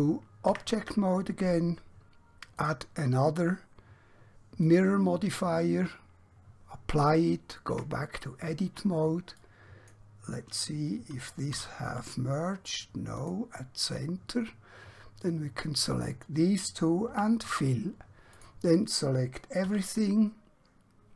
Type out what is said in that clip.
To object mode again, add another mirror modifier, apply it, go back to edit mode. Let's see if these have merged. No, at center. Then we can select these two and fill. Then select everything,